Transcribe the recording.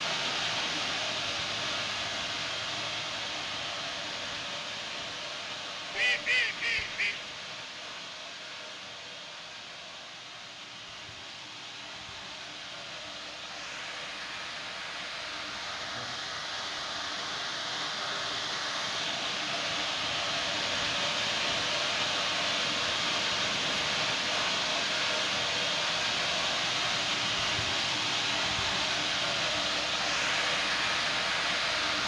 (no speech)